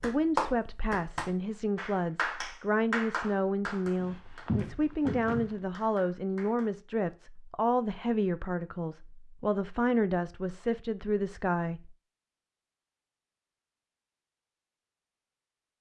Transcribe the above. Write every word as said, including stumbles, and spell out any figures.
The wind swept past in hissing floods, grinding the snow into meal, and sweeping down into the hollows in enormous drifts all the heavier particles, while the finer dust was sifted through the sky.